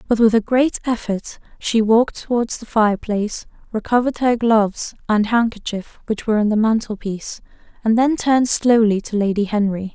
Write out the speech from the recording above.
But with a great effort, she walked towards the fireplace, recovered her gloves and handkerchief which were on the mantelpiece, and then turned slowly to Lady Henry.